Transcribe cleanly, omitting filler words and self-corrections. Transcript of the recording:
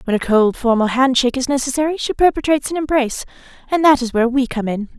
When a cold, formal handshake is necessary, she perpetrates an embrace, and that is where we come in.